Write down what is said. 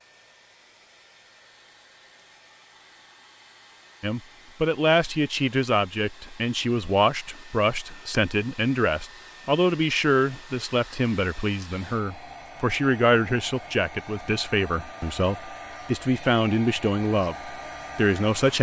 him, but at last he achieved his object, and she was washed, brushed, scented, and dressed, although to be sure this left him better pleased than her, for she regarded her silk jacket with disfavour. Himself is to be found in bestowing love. There is no such